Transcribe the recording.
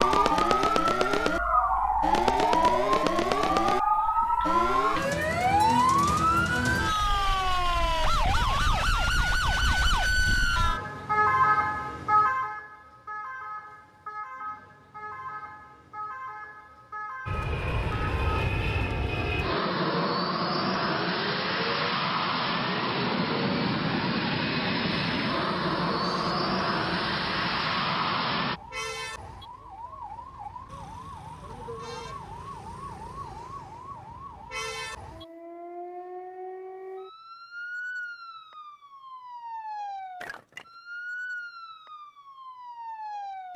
(no speech)